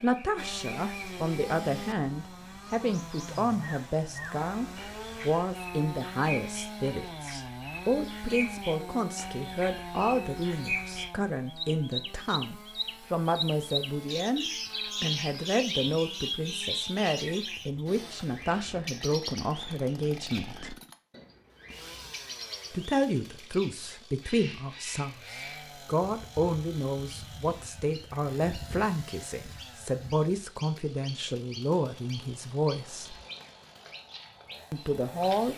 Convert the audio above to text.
Natasha, on the other hand, having put on her best gown, was in the highest spirits. Old Prince Bolkonsky heard all the rumors current in the town from Mademoiselle Bourienne, and had read the note to Princess Mary in which Natasha had broken off her engagement. To tell you the truth, between ourselves, God only knows what state our left flank is in, said Boris confidentially, lowering his voice. Into the hall